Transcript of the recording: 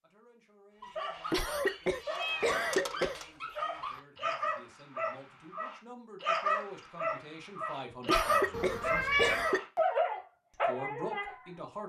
Which number took the lowest computation? 500,000. Cord broke into